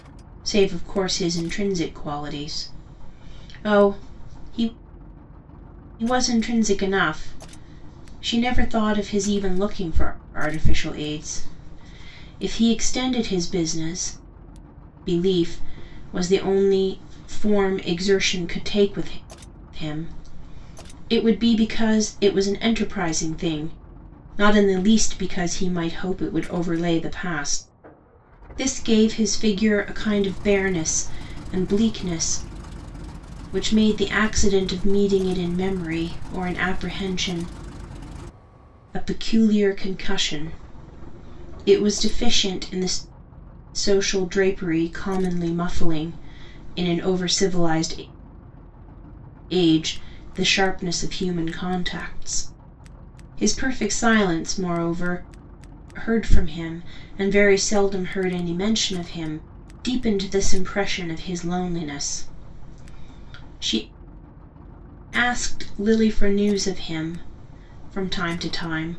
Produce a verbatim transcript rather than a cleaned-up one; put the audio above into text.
save of course his intrinsic qualities. Oh, he, he was intrinsic enough. She never thought of his even looking for artificial aids. If he extended his business, belief was the only form exertion could take with him, it would be because it was an enterprising thing, not in the least because he might hope it would overlay the past. This gave his figure a kind of bareness and bleakness, which made the accident of meeting it in memory or in apprehension a peculiar concussion. It was deficient in the social drapery commonly muffling, in an over-civilized age, the sharpness of human contacts. His perfect silence, moreover, heard from him, and very seldom heard any mention of him, deepened this impression of his loneliness. She asked Lily for news of him from time to time,